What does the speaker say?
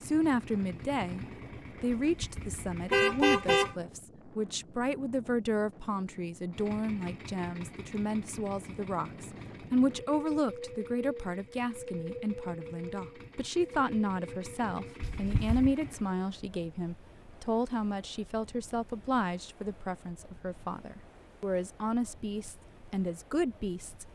Soon after midday, they reached the summit of one of those cliffs, which, bright with the verdure of palm trees, adorn like gems the tremendous walls of the rocks, and which overlooked the greater part of Gascony and part of Languedoc. But she thought not of herself, and the animated smile she gave him told how much she felt herself obliged for the preference of her father. Were as honest beasts and as good beasts